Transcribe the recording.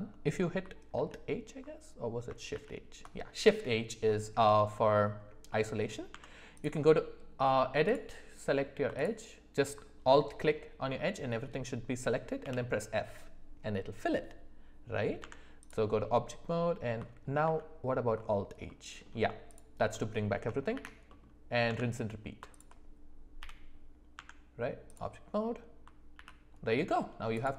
If you hit Alt H, I guess, or was it Shift H? Yeah, Shift H is for isolation. You can go to Edit, select your edge, just Alt click on your edge and everything should be selected, and then press F and it'll fill it, right? So go to Object Mode, and now what about Alt H? Yeah, that's to bring back everything, and rinse and repeat, right? Object Mode. There you go. Now you have